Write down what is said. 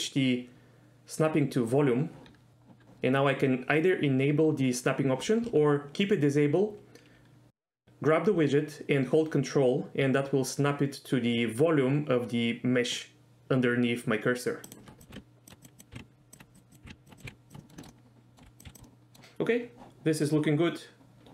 the snapping to volume. And now I can either enable the snapping option or keep it disabled, grab the widget and hold Control, and that will snap it to the volume of the mesh underneath my cursor. Okay, this is looking good.